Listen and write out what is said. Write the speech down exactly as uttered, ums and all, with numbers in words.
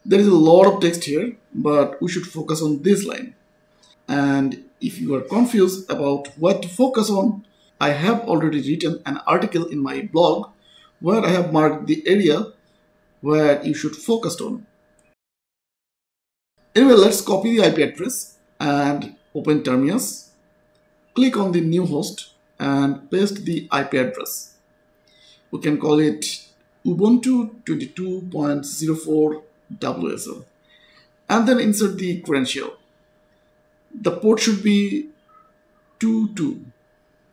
There is a lot of text here, but we should focus on this line. And if you are confused about what to focus on, I have already written an article in my blog where I have marked the area where you should focus on. Anyway, let's copy the I P address and open Terminus. Click on the new host and paste the I P address. We can call it Ubuntu twenty-two point zero four W S L and then insert the credential. The port should be two two.